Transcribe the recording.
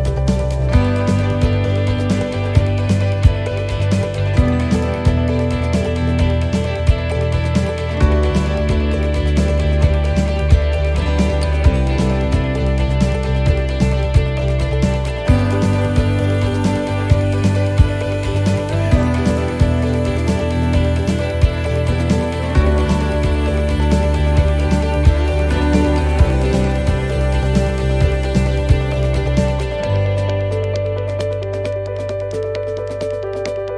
(no speech)